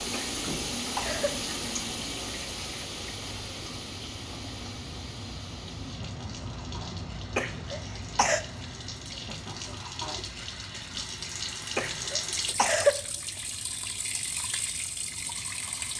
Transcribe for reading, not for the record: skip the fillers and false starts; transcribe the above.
(no speech)